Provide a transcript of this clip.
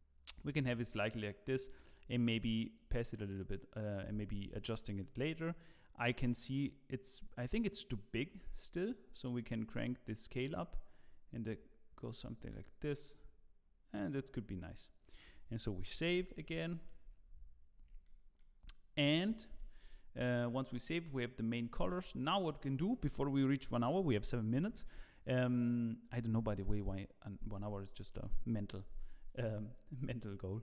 we can have it slightly like this and maybe pass it a little bit and maybe adjusting it later. I can see I think it's too big still, so we can crank the scale up and it goes something like this, and that could be nice. And so we save again, and once we save, we have the main colors. Now what we can do before we reach 1 hour, we have 7 minutes. I don't know, by the way, why 1 hour is just a mental goal.